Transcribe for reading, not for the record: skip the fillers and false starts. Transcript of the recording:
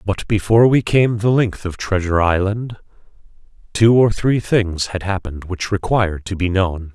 But before we came the length of Treasure Island, 2 or 3 things had happened which required to be known.